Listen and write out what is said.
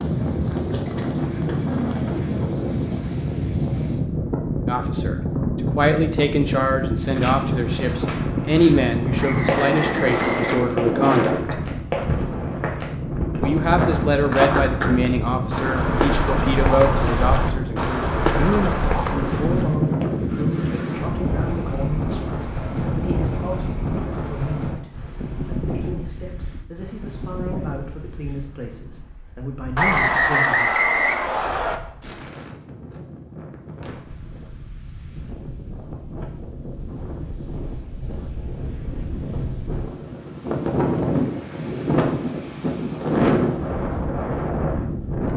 Officer, to quietly take in charge and send off to their ships any men who showed the slightest trace of disorderly conduct. Will you have this letter read by the commanding officer of each torpedo boat to his officers and crew? We'll forward on to the crew that they're trotting round the corner of the swell. He is passing them as if when he left, and picking his steps as if he was spying about for the cleanest places, and would by no means think of it.